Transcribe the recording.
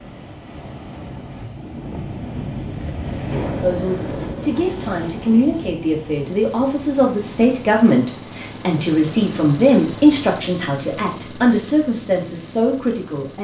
Proposals to give time to communicate the affair to the officers of the state government and to receive from them instructions how to act under circumstances so critical